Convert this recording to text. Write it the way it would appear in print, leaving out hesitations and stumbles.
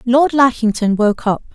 Lord Lackington woke up.